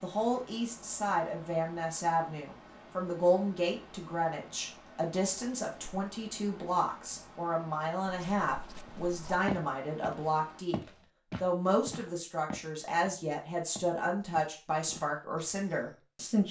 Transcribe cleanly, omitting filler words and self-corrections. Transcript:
The whole east side of Van Ness Avenue, from the Golden Gate to Greenwich, a distance of 22 blocks, or 1.5 miles, was dynamited a block deep, though most of the structures as yet had stood untouched by spark or cinder. Since